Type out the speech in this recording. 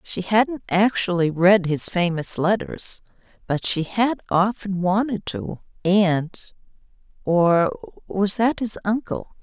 She hadn't actually read his famous letters, but she had often wanted to. Or was that his uncle?